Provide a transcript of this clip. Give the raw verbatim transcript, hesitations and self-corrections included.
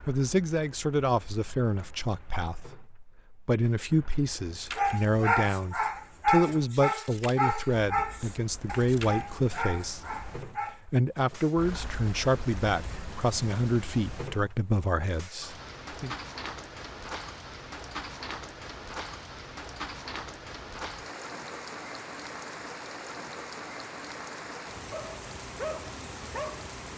The zigzag started off as a fair enough chalk path, but in a few pieces narrowed down till it was but a whiter thread against the grey-white cliff face, and afterwards turned sharply back, crossing a hundred feet direct above our heads.